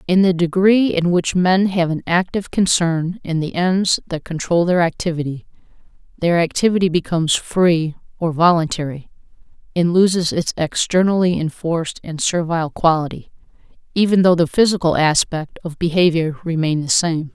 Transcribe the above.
in the degree in which men have an active concern in the ends that control their activity becomes free or voluntary, and loses its externally enforced and servile quality, even though the physical aspect of behavior remain the same.